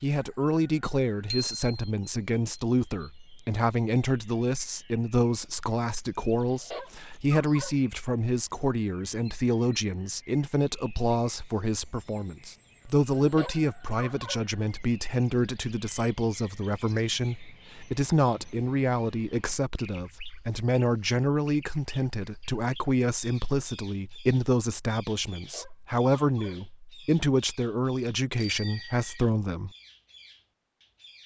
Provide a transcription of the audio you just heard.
He had early declared his sentiments against Luther, and having entered the lists in those scholastic quarrels, he had received from his courtiers and theologians infinite applause for his performance. Though the liberty of private judgment be tendered to the disciples of the Reformation, it is not in reality accepted of, and men are generally contented to acquiesce implicitly in those establishments, however new, into which their early education has thrown them.